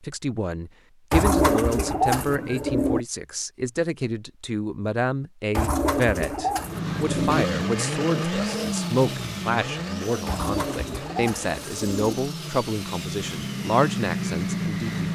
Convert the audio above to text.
61, given to the world September 1846, is dedicated to Madame A. Verret. What fire, what sword thrust and smoke and flash of mortal conflict. Same set is a noble, troubling composition, large in accents and deeply